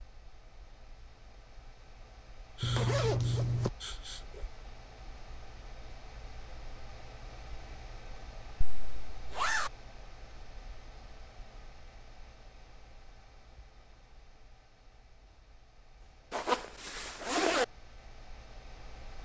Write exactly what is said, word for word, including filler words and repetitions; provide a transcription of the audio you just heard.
(no speech)